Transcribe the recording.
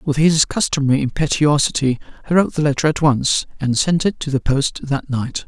With his customary impetuosity, he wrote the letter at once and sent it to the post that night.